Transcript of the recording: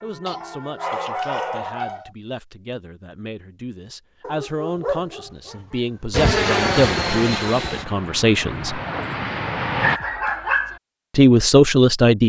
It was not so much that she felt they had to be left together that made her do this, as her own consciousness of being possessed by the devil who interrupted conversations. With socialist ideas.